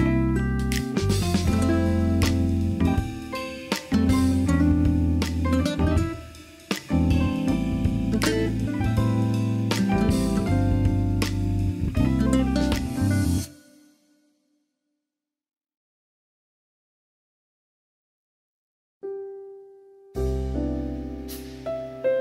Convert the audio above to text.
(no speech)